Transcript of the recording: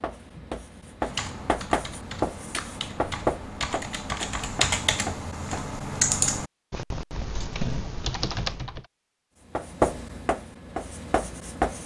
(no speech)